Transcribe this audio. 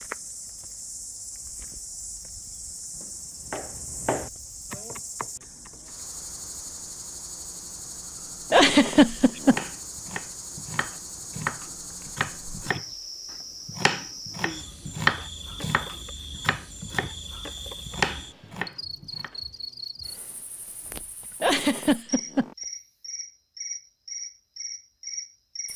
(no speech)